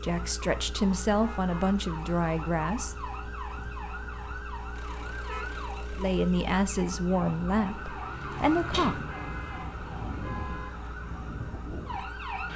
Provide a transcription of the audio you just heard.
Jack stretched himself on a bunch of dry grass, lay in the ass's warm lap, and looked on.